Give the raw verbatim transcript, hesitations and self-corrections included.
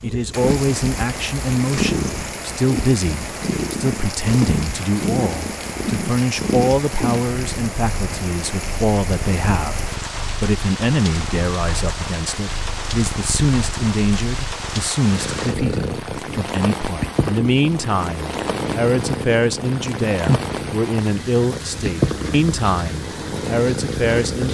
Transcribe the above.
It is always in action and motion, still busy, still pretending to do all, to furnish all the powers and faculties with all that they have. But if an enemy dare rise up against it, it is the soonest endangered, the soonest defeated of any party. In the meantime, Herod's affairs in Judea were in an ill state. Meantime, Herod's affairs in